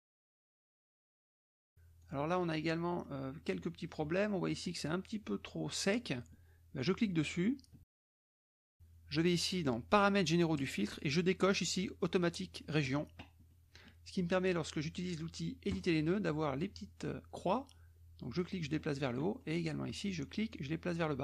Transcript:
Alors là on a également quelques petits problèmes, on voit ici que c'est un petit peu trop sec. Je clique dessus, je vais ici dans paramètres généraux du filtre et je décoche ici automatique région. Ce qui me permet lorsque j'utilise l'outil éditer les nœuds d'avoir les petites croix. Donc je clique, je déplace vers le haut et également ici je clique, je déplace vers le bas.